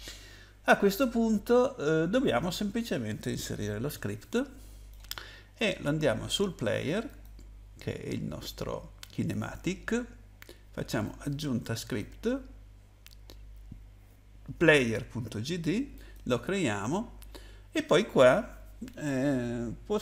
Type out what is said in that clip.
A questo punto dobbiamo semplicemente inserire lo script e lo andiamo sul player, che è il nostro kinematic, facciamo aggiunta script, player.gd, lo creiamo e poi qua